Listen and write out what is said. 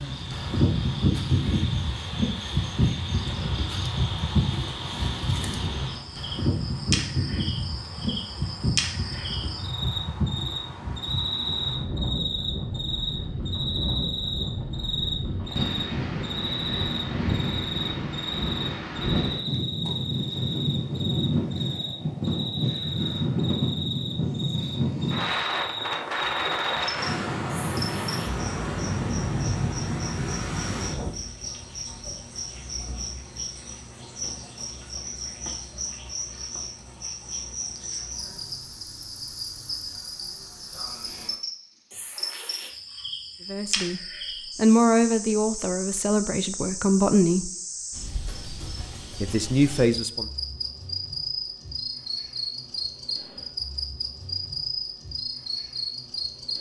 And moreover the author of a celebrated work on botany. If this new phase of